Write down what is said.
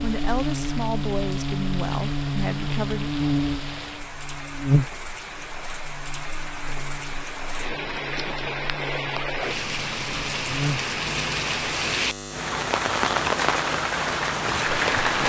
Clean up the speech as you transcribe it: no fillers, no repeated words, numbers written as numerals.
When the eldest small boy was getting well and had recovered